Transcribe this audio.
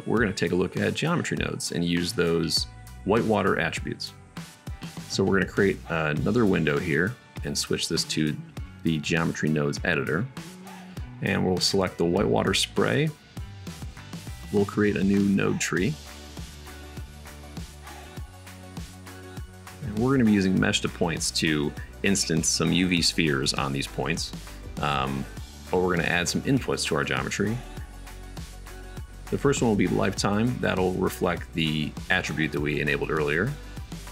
we're going to take a look at geometry nodes and use those whitewater attributes. So we're going to create another window here and switch this to the geometry nodes editor. And we'll select the whitewater spray. We'll create a new node tree. And we're going to be using mesh to points to instance some UV spheres on these points. But we're going to add some inputs to our geometry. The first one will be lifetime. That'll reflect the attribute that we enabled earlier.